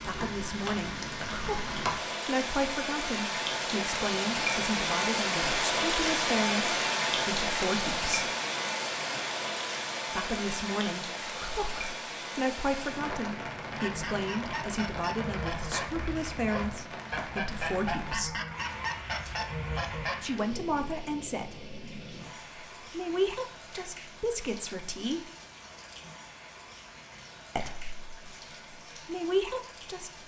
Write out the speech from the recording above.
happened this morning. And I'd quite forgotten, he explained as he divided them with scrupulous fairness into 4 heaps. Happened this morning. And I'd quite forgotten, he explained as he divided them with scrupulous fairness into 4 heaps. She went to Martha and said, "May we have just biscuits for tea?" "May we have just